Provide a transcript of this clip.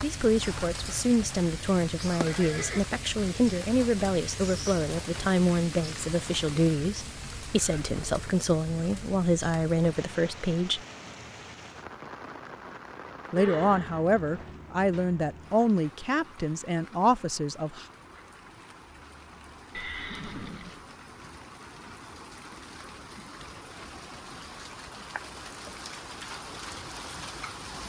These police reports will soon stem the torrent of my ideas and effectually hinder any rebellious overflowing of the time-worn banks of official duties, he said to himself consolingly, while his eye ran over the first page. Later on, however, I learned that only captains and officers of